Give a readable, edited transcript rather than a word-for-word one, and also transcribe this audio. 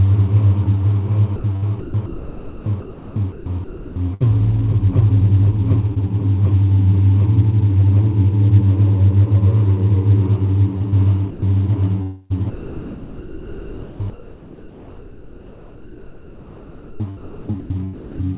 (no speech)